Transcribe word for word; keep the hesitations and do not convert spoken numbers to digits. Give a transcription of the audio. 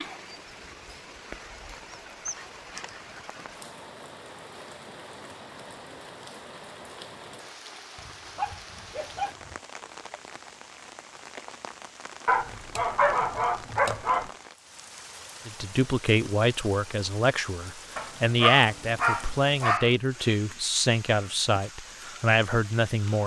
To duplicate White's work as a lecturer, and the act, after playing a date or two, sank out of sight, and I have heard nothing more.